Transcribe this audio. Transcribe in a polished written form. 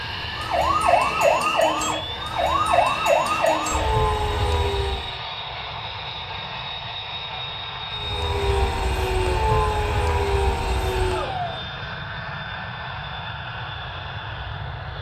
(no speech)